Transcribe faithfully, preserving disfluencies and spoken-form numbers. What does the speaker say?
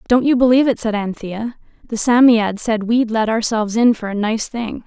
"Don't you believe it," said Anthea. "The Psammead said we'd let ourselves in for a nice thing."